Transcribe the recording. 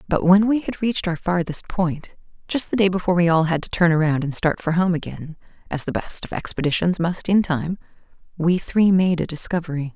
But when we had reached our farthest point, just the day before we all had to turn around and start for home again, as the best of expeditions must in time, we three made a discovery.